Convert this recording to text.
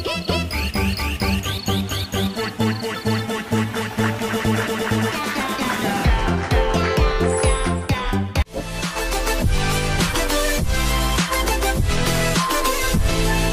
(no speech)